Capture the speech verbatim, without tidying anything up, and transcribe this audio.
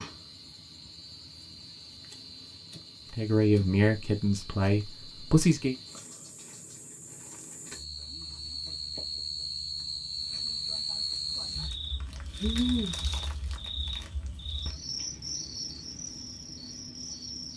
Pedigree of Mere Kittens Play. Pussy's Gate. Ooh.